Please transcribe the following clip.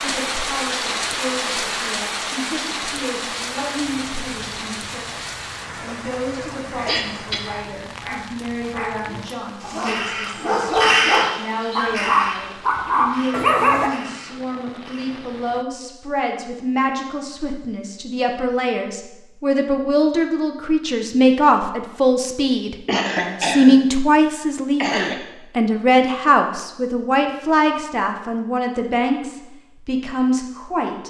Goes to the province the writer, married around John, now they are married. And the enormous swarm of gleep below spreads with magical swiftness to the upper layers, where the bewildered little creatures make off at full speed, seeming twice as leafy, and a red house with a white flagstaff on one of the banks becomes quite